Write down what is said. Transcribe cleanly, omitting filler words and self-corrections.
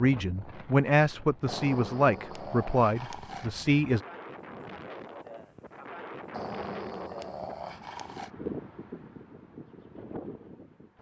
region, when asked what the sea was like, replied, "The sea is